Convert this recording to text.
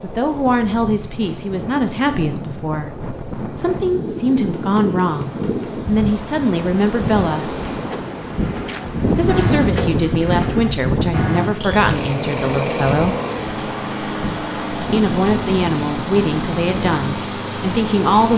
But though Warren held his peace, he was not as happy as before. Something seemed to have gone wrong, and then he suddenly remembered Bella. "Because of a service you did me last winter, which I have never forgotten," answered the little fellow. Thinking of one of the animals, waiting till they had done, and thinking all the